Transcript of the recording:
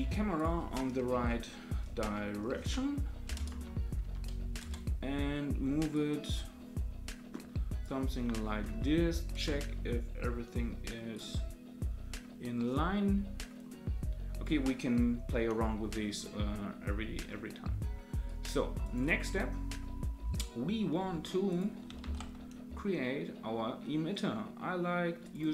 camera on the right direction and move it something like this. Check if everything is in line. Okay, we can play around with these every time. So next step, we want to create our emitter. I like using